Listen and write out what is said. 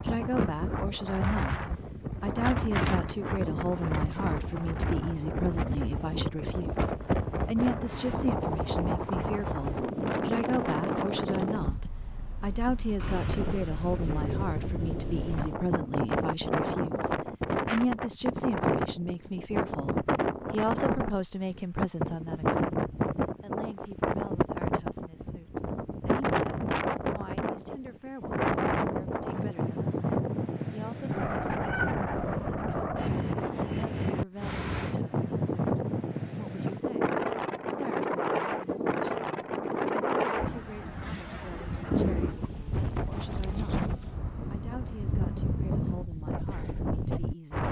Should I go back, or should I not? I doubt he has got too great a hold in my heart for me to be easy presently if I should refuse. And yet this gypsy information makes me fearful. Should I go back, or should I not? I doubt he has got too great a hold in my heart for me to be easy presently if I should refuse. And yet this gypsy information makes me fearful. He also proposed to make him presents on that account. At length he prevailed with Arthouse in his suit. And he said, "Why, these tender fair ones are take better than husband." He also proposed to make him presents on that account. At length he prevailed with Arthouse in his suit. What would you say? Sarah said, "I think it is too great an honor to go into the chariot. Or should I not? I doubt he has got too great a hold in my heart for me to be easy."